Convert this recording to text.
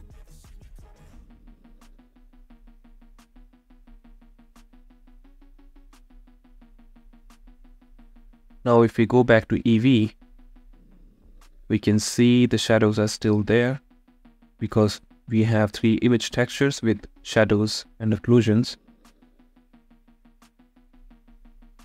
Now if we go back to EV, we can see the shadows are still there because we have 3 image textures with shadows and occlusions.